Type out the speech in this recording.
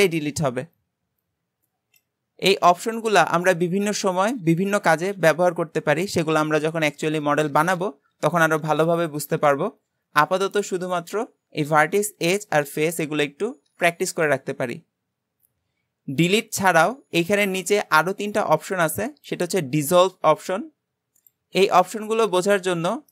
Delete হবে। এই অপশনগুলো আমরা বিভিন্ন সময় বিভিন্ন কাজে ব্যবহার করতে পারি, সেগুলো আমরা যখন অ্যাকচুয়ালি মডেল বানাবো তখন আরও ভালোভাবে বুঝতে পারবো। আপাতত শুধুমাত্র এই ভার্টিক্স, এজ আর ফেস এগুলো একটু প্র্যাকটিস করে রাখতে পারি। ডিলিট ছাড়াও এইখানে নিচে আরও 3টা অপশন আছে, সেটা হচ্ছে ডিসলভ অপশন। এই অপশনগুলো বোঝার জন্য